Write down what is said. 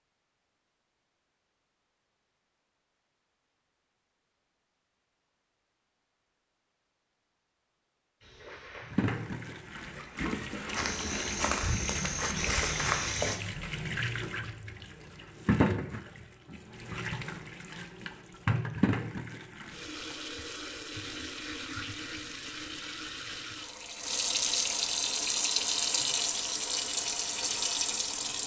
(no speech)